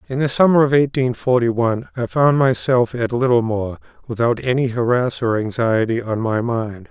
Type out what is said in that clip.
In the summer of 1841, I found myself at Littlemore, without any harass or anxiety on my mind.